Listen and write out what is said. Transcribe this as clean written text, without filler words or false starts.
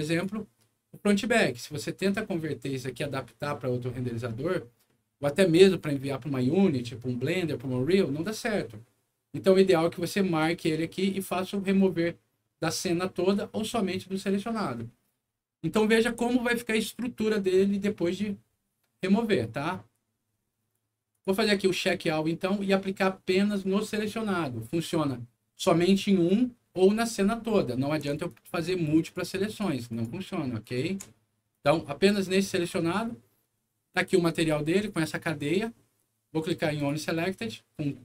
exemplo, o Frontback. Se você tenta converter isso aqui, adaptar para outro renderizador, ou até mesmo para enviar para uma Unity, para um Blender, para uma Unreal, não dá certo. Então, o ideal é que você marque ele aqui e faça o remover da cena toda ou somente do selecionado. Então, veja como vai ficar a estrutura dele depois de remover, tá? Vou fazer aqui o check all, então, e aplicar apenas no selecionado. Funciona somente em um ou na cena toda. Não adianta eu fazer múltiplas seleções, não funciona, ok? Então, apenas nesse selecionado. Tá aqui o material dele com essa cadeia. Vou clicar em Only Selected, com